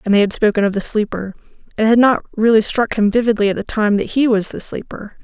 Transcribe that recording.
and they had spoken of the sleeper. It had not really struck him vividly at the time that he was the sleeper.